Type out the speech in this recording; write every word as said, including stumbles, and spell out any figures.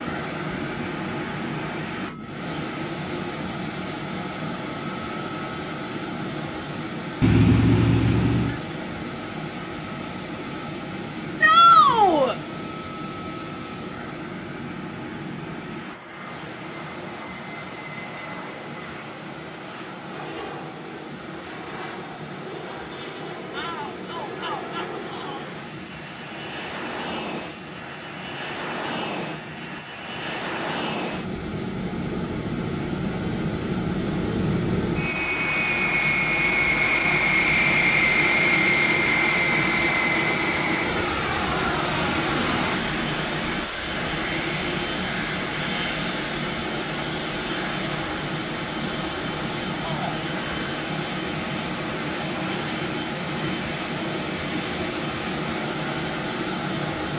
(no speech)